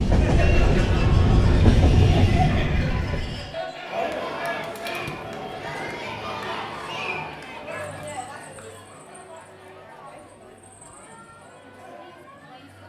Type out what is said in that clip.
(no speech)